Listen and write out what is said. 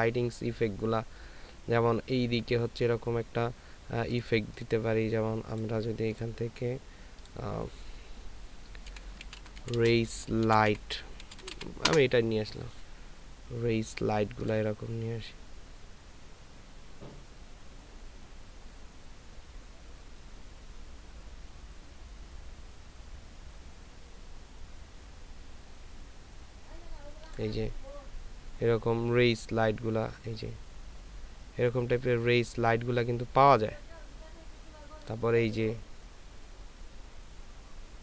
Lightings ইফেক্টগুলা, যেমন এই দিকে হচ্ছে এরকম একটা ইফেক্ট দিতে পারি। যেমন আমরা যদি এখান থেকে রেস লাইট, আমি এটা নিয়ে আসলাম, রেস লাইটগুলো এরকম নিয়ে আসি। এই যে এরকম রেস লাইটগুলা, এই যে এরকম টাইপের রেস লাইটগুলা কিন্তু পাওয়া যায়। তারপরে এই যে